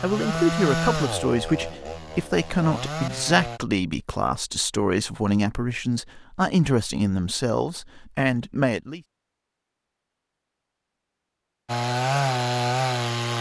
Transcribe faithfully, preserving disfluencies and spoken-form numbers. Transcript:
I will include here a couple of stories which, if they cannot exactly be classed as stories of warning apparitions, are interesting in themselves, and may at least